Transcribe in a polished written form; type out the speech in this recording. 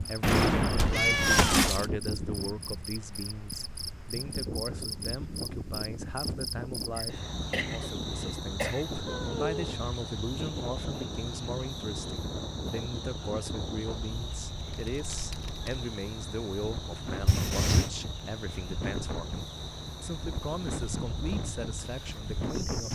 Every life is regarded as the work of these beings. The intercourse with them occupies half the time of life, possibly sustains hope, and by the charm of illusion often becomes more interesting than intercourse with real beings. It is, and remains, the will of man upon which everything depends for him. Simply promises complete satisfaction, the clinking of